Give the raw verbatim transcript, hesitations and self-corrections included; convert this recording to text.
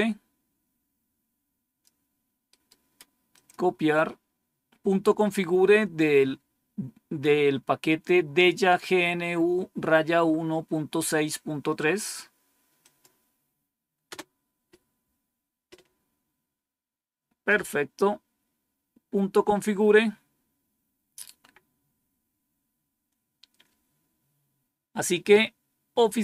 copiar punto configure del, del paquete Deya G N U raya uno punto seis punto tres. Perfecto. Punto configure. Así que oficialmente